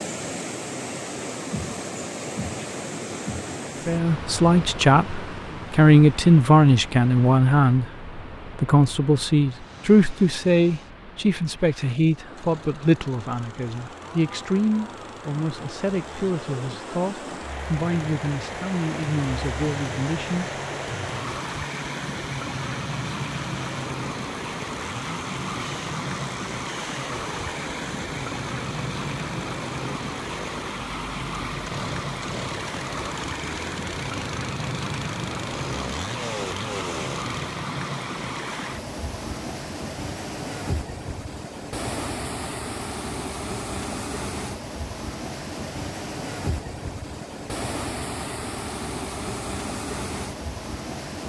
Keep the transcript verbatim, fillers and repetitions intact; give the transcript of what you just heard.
Fair, slight chap, carrying a tin varnish can in one hand. The constable sees. Truth to say, Chief Inspector Heat thought but little of anarchism. The extreme, almost ascetic purity of his thought, combined with an astounding ignorance of worldly conditions,